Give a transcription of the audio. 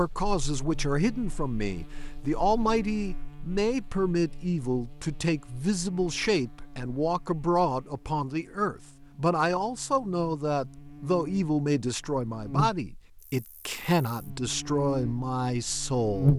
causes which are hidden from me, the Almighty may permit evil to take visible shape and walk abroad upon the earth. But I also know that though evil may destroy my body, it cannot destroy my soul.